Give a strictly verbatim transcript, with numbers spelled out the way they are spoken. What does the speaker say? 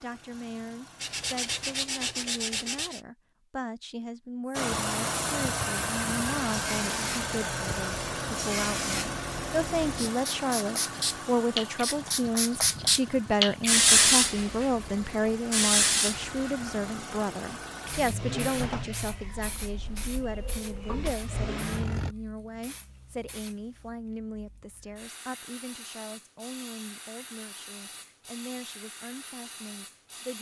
Doctor Mayer said there was nothing really the matter, but she has been worried about it seriously, and her mom thought it would be good for her to pull out now. So thank you, let Charlotte, for with her troubled feelings, she could better answer talking girls than parry the remarks of her shrewd, observant brother. Yes, but you don't look at yourself exactly as you do at a painted window, said Amy, looking your way. Said Amy, flying nimbly up the stairs, up even to Charlotte's own room, the old nursery, and there she was unfastening the